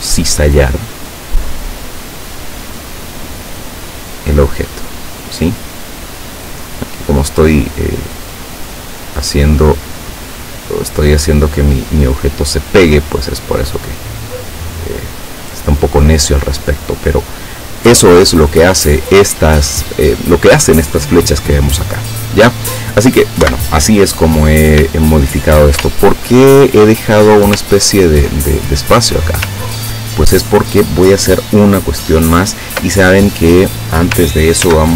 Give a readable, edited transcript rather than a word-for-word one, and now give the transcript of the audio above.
cisallar el objeto, ¿sí? Aquí, como estoy haciendo que mi objeto se pegue, pues es por eso que está un poco necio al respecto, pero eso es lo que hace hacen estas flechas que vemos acá, ¿ya? Así que, bueno, así es como he modificado esto. ¿Por qué he dejado una especie de espacio acá? Pues es porque voy a hacer una cuestión más, y saben que antes de eso vamos